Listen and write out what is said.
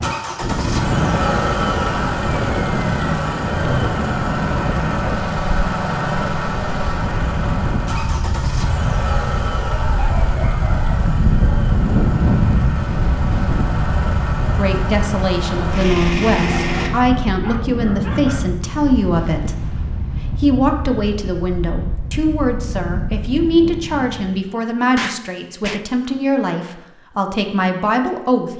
Great desolation of the Northwest, I can't look you in the face and tell you of it. He walked away to the window. 2 words, sir. If you mean to charge him before the magistrates with attempting your life, I'll take my Bible oath